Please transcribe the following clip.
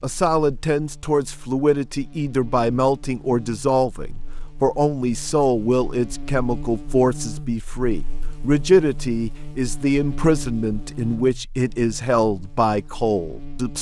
A solid tends towards fluidity either by melting or dissolving, for only so will its chemical forces be free. Rigidity is the imprisonment in which it is held by cold.